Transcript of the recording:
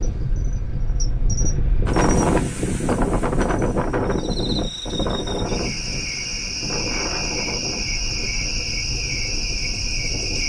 (no speech)